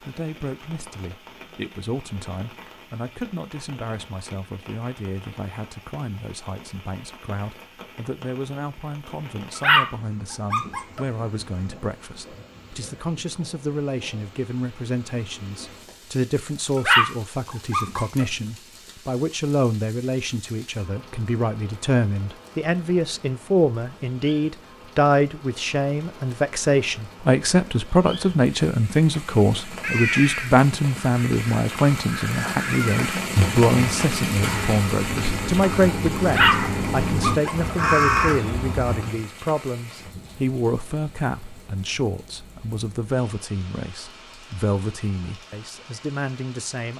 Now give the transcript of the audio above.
The day broke mistily. It was autumn time, and I could not disembarrass myself of the idea that I had to climb those heights and banks of cloud, and that there was an alpine convent somewhere behind the sun where I was going to breakfast. It is the consciousness of the relation of given representations to the different sources or faculties of cognition, by which alone their relation to each other can be rightly determined. The envious informer, indeed, died with shame and vexation. I accept as products of nature and things of course a reduced bantam family of my acquaintance in the Hackney Road and brawl incessantly at pawnbrokers. To my great regret, I can state nothing very clearly regarding these problems. He wore a fur cap and shorts and was of the velveteen race, velveteeny, as demanding the same